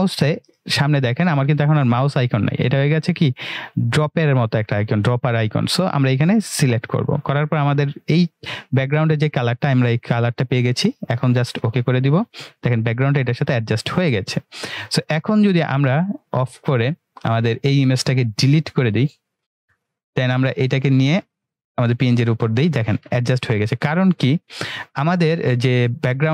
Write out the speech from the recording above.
মাউসে সামনে দেখেন আমার কিন্তু এখন আর মাউস আইকন নাই, এটা হয়ে গেছে কি ড্রপের মতো একটা আইকন, ড্রপার আইকন। সো আমরা এখানে সিলেক্ট করব, করার পর আমাদের এই ব্যাকগ্রাউন্ডে যে কালারটা আমরা এই কালারটা পেয়ে গেছি, এখন জাস্ট ওকে করে দিব। দেখেন ব্যাকগ্রাউন্ডটা এটার সাথে অ্যাডজাস্ট হয়ে গেছে। সো এখন যদি আমরা অফ করে আমাদের এই ইমেজটাকে ডিলিট করে দিই, দেন আমরা এটাকে নিয়ে আমাদের পিএনজির উপর দিই, দেখেন অ্যাডজাস্ট হয়ে গেছে। কারণ কি আমাদের যে ব্যাকগ্রাউন্ড